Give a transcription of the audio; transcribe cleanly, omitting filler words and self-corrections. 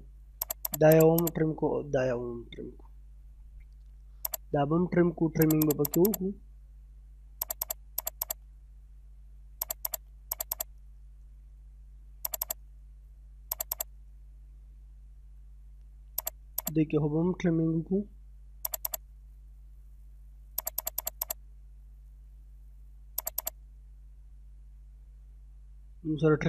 دا یوم ټرم کو او دا یوم ټرم کو دا به هم ټرم کو ټرمینګ به پکې وکړو دې کې هم ټرمینګ وکړو سره